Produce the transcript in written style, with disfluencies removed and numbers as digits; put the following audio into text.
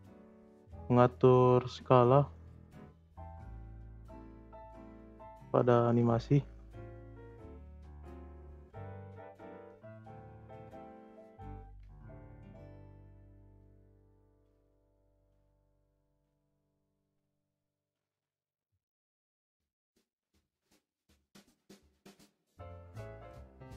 mengatur skala pada animasi.